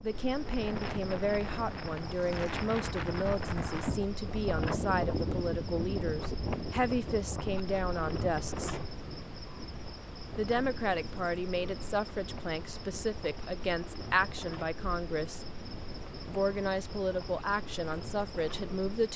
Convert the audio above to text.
The campaign became a very hot one, during which most of the militancy seemed to be on the side of the political leaders. Heavy fists came down on desks. The Democratic Party made its suffrage plank specific against action by Congress. Organized political action on suffrage had moved the